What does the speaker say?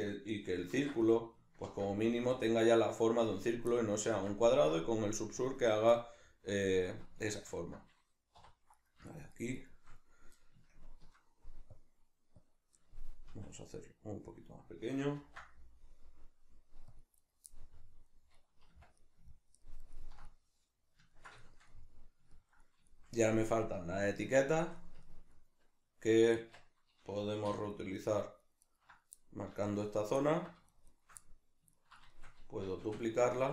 y que el círculo, pues como mínimo, tenga ya la forma de un círculo y no sea un cuadrado, y con el subsur que haga esa forma. Vale, aquí vamos a hacerlo un poquito más pequeño. Ya me faltan las etiquetas que podemos reutilizar marcando esta zona. Puedo duplicarla